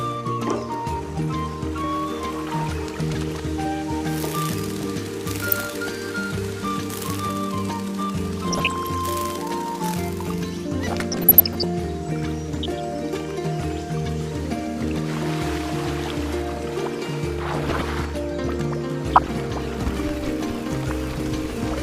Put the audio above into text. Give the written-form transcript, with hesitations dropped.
(no speech)